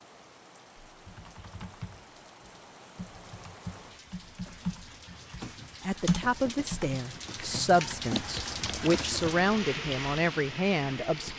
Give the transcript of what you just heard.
At the top of the stair, substance, which surrounded him on every hand, obscured